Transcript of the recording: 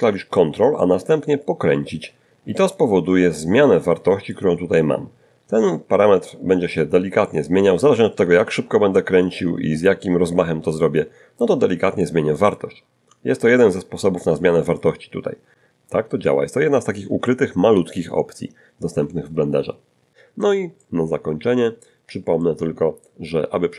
klawisz Ctrl, a następnie pokręcić. I to spowoduje zmianę wartości, którą tutaj mam. Ten parametr będzie się delikatnie zmieniał, zależnie od tego, jak szybko będę kręcił i z jakim rozmachem to zrobię, no to delikatnie zmienię wartość. Jest to jeden ze sposobów na zmianę wartości tutaj. Tak to działa. Jest to jedna z takich ukrytych, malutkich opcji dostępnych w Blenderze. No i na zakończenie przypomnę tylko, że aby